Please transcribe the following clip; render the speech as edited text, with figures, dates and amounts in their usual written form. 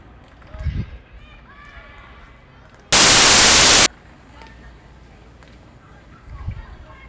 (no speech)